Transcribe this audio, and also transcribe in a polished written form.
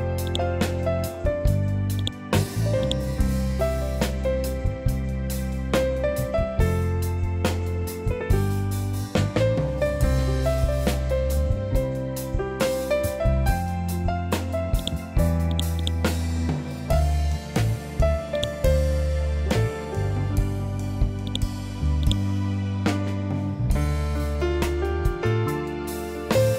(no speech)